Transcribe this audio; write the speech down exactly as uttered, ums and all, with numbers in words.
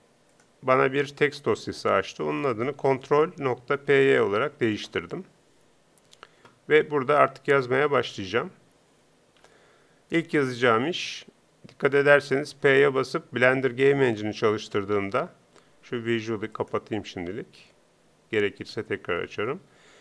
bana bir text dosyası açtı. Onun adını control.py olarak değiştirdim. Ve burada artık yazmaya başlayacağım. İlk yazacağım iş, dikkat ederseniz P'ye basıp Blender Game Engine'i çalıştırdığımda, şu Visual'ı kapatayım şimdilik. Gerekirse tekrar açarım.